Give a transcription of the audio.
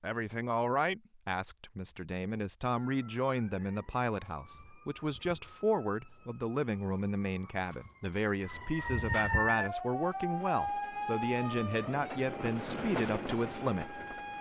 Everything all right?" asked Mr. Damon as Tom rejoined them in the pilot house, which was just forward of the living room in the main cabin. The various pieces of apparatus were working well, though the engine had not yet been speeded up to its limit.